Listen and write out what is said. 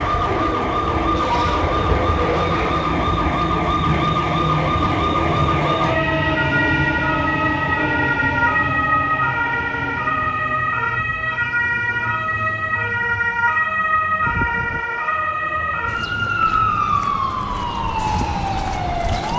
(no speech)